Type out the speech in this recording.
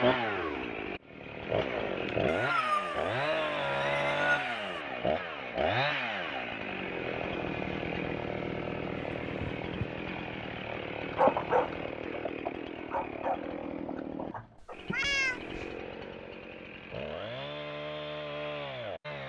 (no speech)